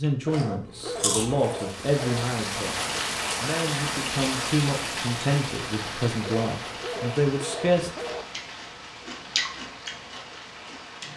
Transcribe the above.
enjoyments for the lot of every married couple, men would become too much contented with present life, and they would scarce